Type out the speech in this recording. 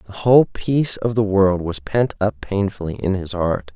The whole peace of the world was pent up painfully in his heart.